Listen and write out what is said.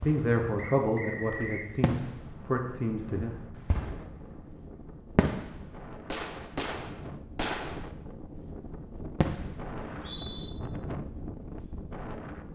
being therefore troubled at what he had seen, for it seemed to him.